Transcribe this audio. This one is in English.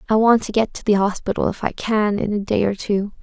I want to get to the hospital if I can in a day or two.